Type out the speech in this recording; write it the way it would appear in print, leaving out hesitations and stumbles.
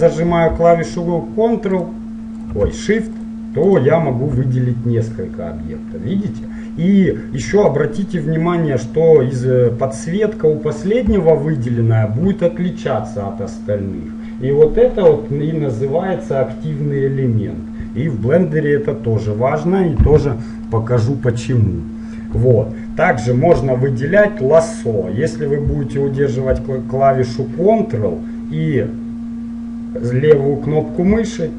Зажимаю клавишу Ctrl, Shift, то я могу выделить несколько объектов. Видите? И еще обратите внимание, что подсветка у последнего выделенная будет отличаться от остальных. И вот это вот и называется активный элемент. И в блендере это тоже важно, и тоже покажу почему. Вот. Также можно выделять лассо. Если вы будете удерживать клавишу Ctrl и левую кнопку мыши,